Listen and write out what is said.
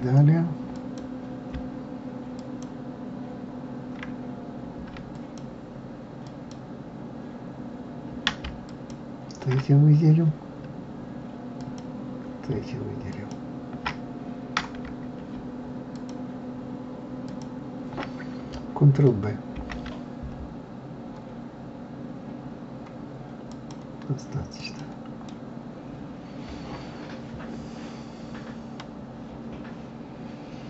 Italia. Третье выделим. Третье выделим. Ctrl-B. Достаточно.